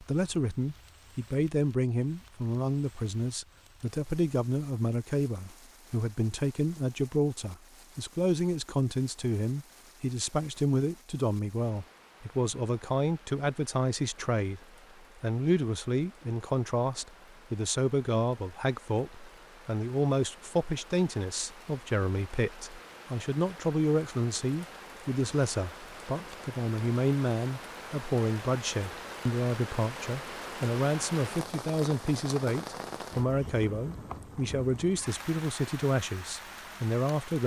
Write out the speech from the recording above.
The letter written, he bade them bring him from among the prisoners the Deputy Governor of Maracaibo, who had been taken at Gibraltar. Disclosing its contents to him, he dispatched him with it to Don Miguel. It was of a kind to advertise his trade, and ludicrously in contrast with the sober garb of Hagthorpe and the almost foppish daintiness of Jeremy Pitt. I should not trouble your Excellency with this letter, but that I am a humane man, abhorring bloodshed, under our departure, and a ransom of 50,000 pieces of 8 from Maracaibo, we shall reduce this beautiful city to ashes, and thereafter